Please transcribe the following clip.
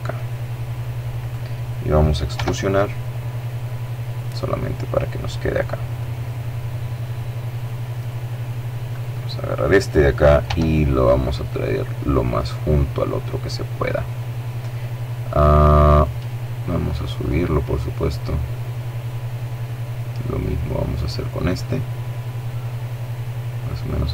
acá. Y vamos a extrusionar solamente para que nos quede acá. Vamos a agarrar este de acá y lo vamos a traer lo más junto al otro que se pueda. Vamos a subirlo, por supuesto. Lo mismo vamos a hacer con este, más o menos